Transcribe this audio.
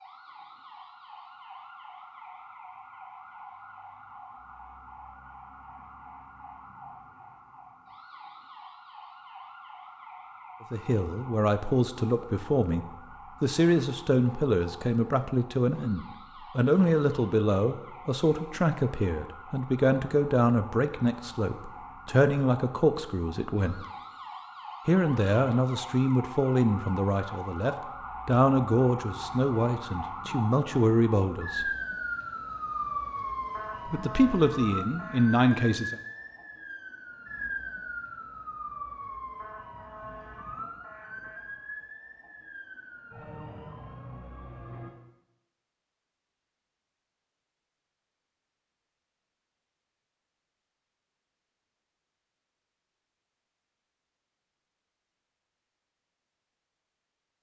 The hill where I paused to look before me, the series of stone pillars came abruptly to an end, and only a little below a sort of track appeared and began to go down a breakneck slope, turning like a corkscrew as it went. Here and there another stream would fall in from the right or the left, down a gorge of snow-white and tumultuary boulders. With the people of the inn, in 9 cases...